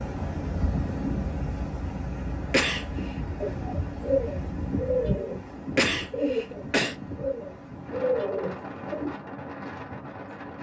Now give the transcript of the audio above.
(no speech)